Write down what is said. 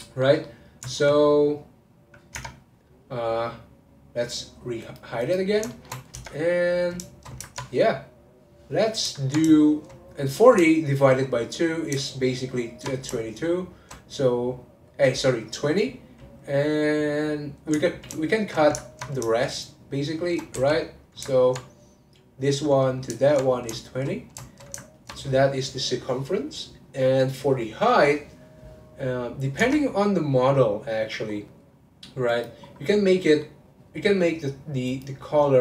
right? So let's hide it again, and yeah, let's do, and 40 divided by 2 is basically 22. So 20, and we can cut the rest basically, right? So this one to that one is 20, so that is the circumference. And for the height, depending on the model actually, right, you can make the color